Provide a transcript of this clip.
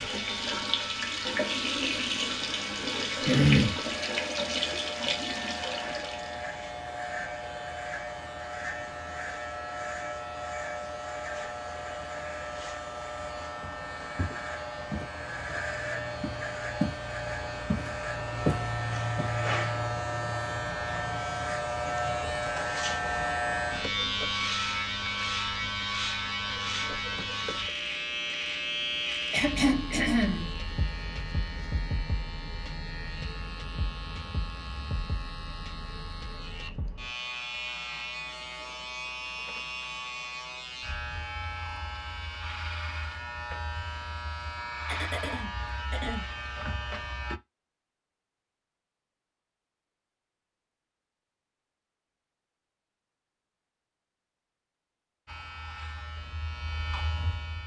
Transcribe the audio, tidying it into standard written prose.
(no speech)